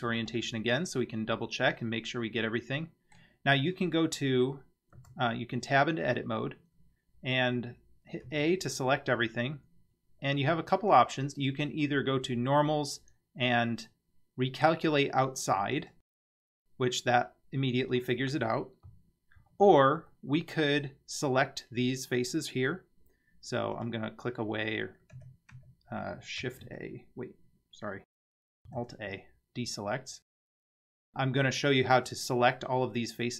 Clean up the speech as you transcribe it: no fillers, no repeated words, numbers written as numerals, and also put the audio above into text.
orientation again so we can double check and make sure we get everything. Now you can go to, you can tab into edit mode and hit A to select everything. And you have a couple options. You can either go to normals and recalculate outside, which that immediately figures it out. Or we could select these faces here. So I'm going to click away or Shift A. Wait, sorry. Alt A deselects. I'm going to show you how to select all of these faces